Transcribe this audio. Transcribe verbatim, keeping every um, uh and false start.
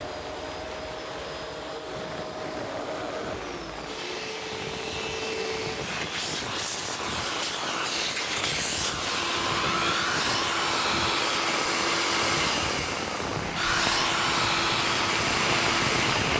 (no speech)